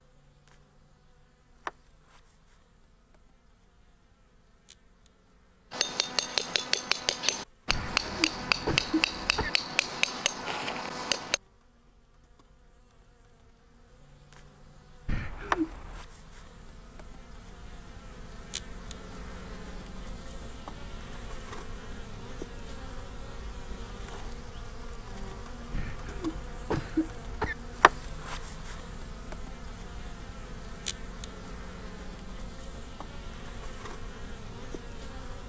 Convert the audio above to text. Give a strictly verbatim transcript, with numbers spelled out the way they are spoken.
(no speech)